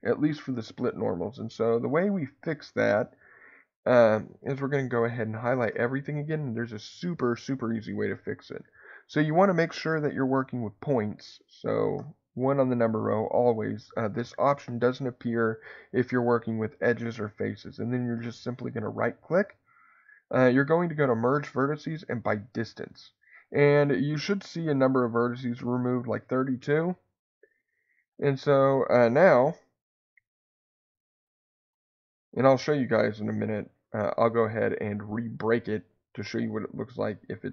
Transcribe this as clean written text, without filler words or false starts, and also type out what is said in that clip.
at least for the split normals. And so the way we fix that is we're going to go ahead and highlight everything again. And there's a super easy way to fix it. So you want to make sure that you're working with points. So 1 on the number row always. This option doesn't appear if you're working with edges or faces. And then you're just simply going to right click. You're going to go to merge vertices and by distance. And you should see a number of vertices removed, like 32. And so now, and I'll show you guys in a minute, I'll go ahead and re-break it to show you what it looks like if it